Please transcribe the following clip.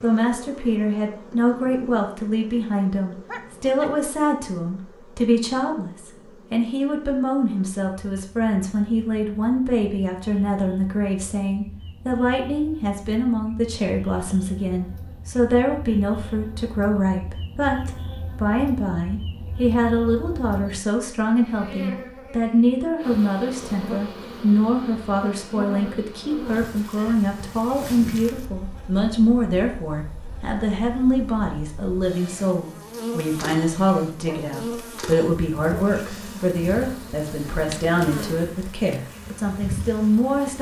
Though Master Peter had no great wealth to leave behind him, still it was sad to him to be childless, and he would bemoan himself to his friends when he laid one baby after another in the grave, saying, "The lightning has been among the cherry blossoms again, so there will be no fruit to grow ripe." But by and by he had a little daughter so strong and healthy that neither her mother's temper nor her father's spoiling could keep her from growing up tall and beautiful. Much more, therefore, have the heavenly bodies a living soul. Where you find this hollow, dig it out. But it would be hard work, for the earth has been pressed down into it with care. But something still more